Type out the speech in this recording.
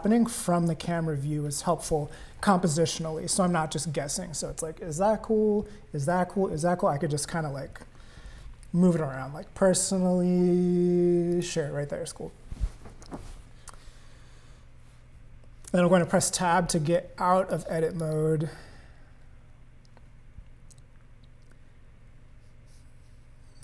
From the camera view is helpful compositionally, so I'm not just guessing. So it's like, is that cool? Is that cool? Is that cool? I could just kind of like move it around. Like personally, sure, right there is cool. Then I'm going to press tab to get out of edit mode.